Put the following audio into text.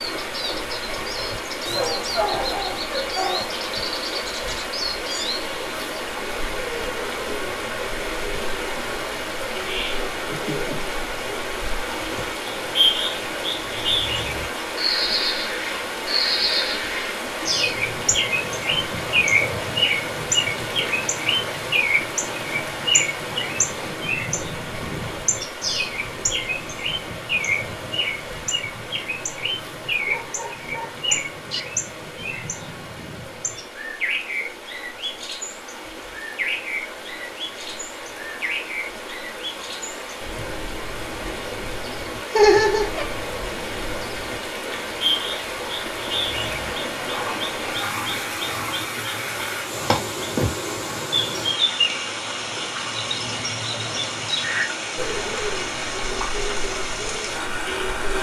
(no speech)